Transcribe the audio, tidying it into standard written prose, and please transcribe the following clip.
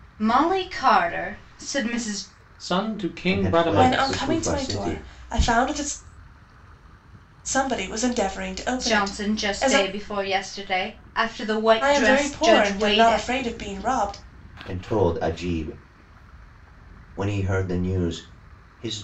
Molly Carter, said Mrs. Son to King Bradamante. When on coming to my door, I found that somebody was endeavouring to open Johnson, just day before yesterday, after the white dress. I am very poor and am not afraid of being robbed. And told Ajib. When he heard the news, his